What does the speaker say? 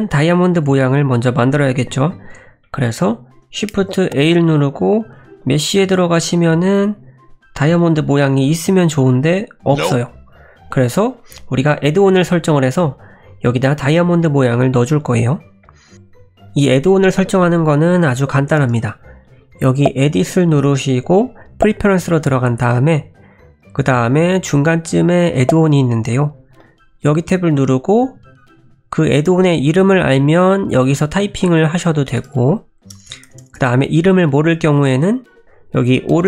다이아몬드 모양을 먼저 만들어야겠죠. 그래서 Shift A를 누르고 메쉬에 들어가시면은 다이아몬드 모양이 있으면 좋은데 없어요. 그래서 우리가 애드온을 설정을 해서 여기다 다이아몬드 모양을 넣어줄 거예요. 이 애드온을 설정하는 거는 아주 간단합니다. 여기 에딧을 누르시고 프리퍼런스로 들어간 다음에 그 다음에 중간쯤에 애드온이 있는데요. 여기 탭을 누르고 그 애드온의 이름을 알면 여기서 타이핑을 하셔도 되고, 그 다음에 이름을 모를 경우에는 여기